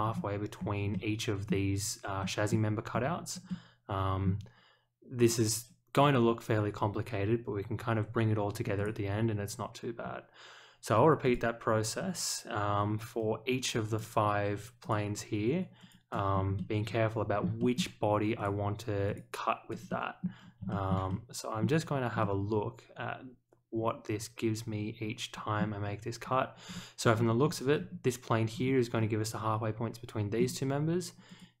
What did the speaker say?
halfway between each of these chassis member cutouts. This is going to look fairly complicated, but we can kind of bring it all together at the end and it's not too bad. So I'll repeat that process for each of the 5 planes here, being careful about which body I want to cut with that. So I'm just going to have a look at what this gives me each time I make this cut. So from the looks of it, this plane here is going to give us the halfway points between these 2 members.